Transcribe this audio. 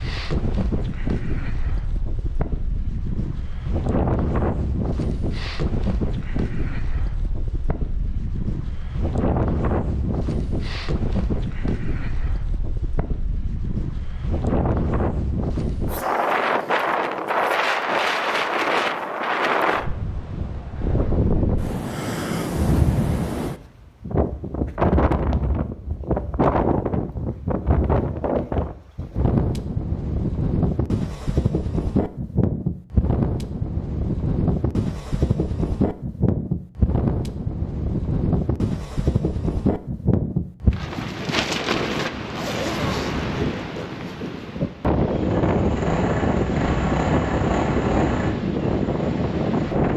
(no speech)